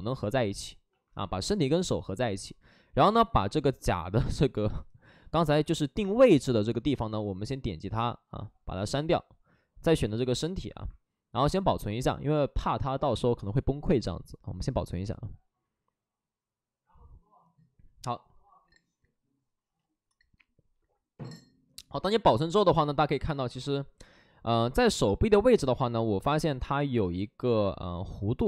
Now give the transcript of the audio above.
能合在一起啊，把身体跟手合在一起，然后呢，把这个甲的这个刚才就是定位置的这个地方呢，我们先点击它啊，把它删掉，再选择这个身体啊，然后先保存一下，因为怕它到时候可能会崩溃这样子，我们先保存一下啊。好，当你保存之后的话呢，大家可以看到，其实，在手臂的位置的话呢，我发现它有一个弧度。